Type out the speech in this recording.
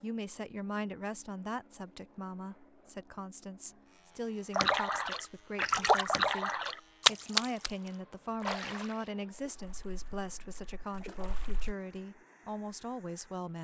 "You may set your mind at rest on that subject, mamma," said Constance, still using her chopsticks with great complacency. "It's my opinion that the farmer is not in existence who is blessed with such a conjugal futurity." "Almost always well meant.